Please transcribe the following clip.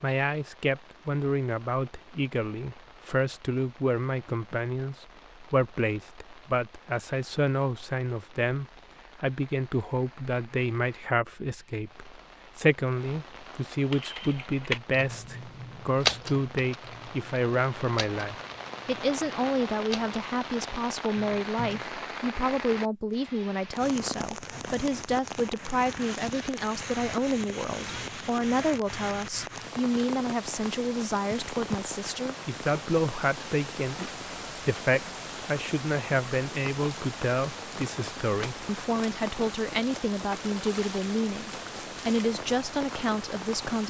My eyes kept wandering about eagerly, first to look where my companions were placed, but as I saw no sign of them, I began to hope that they might have escaped. Secondly, to see which would be the best course to take if I ran for my life. It isn't only that we have the happiest possible married life. You probably won't believe me when I tell you so, but his death would deprive me of everything else that I own in the world. Or another will tell us, you mean that I have sensual desires toward my sister? If that blow had taken effect, I should not have been able to tell this story. The informant had told her anything about the indubitable meaning, and it is just on account of this conduct